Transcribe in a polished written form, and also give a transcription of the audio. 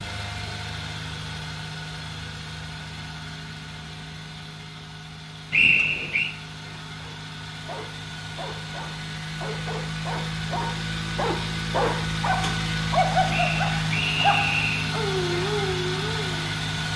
(no speech)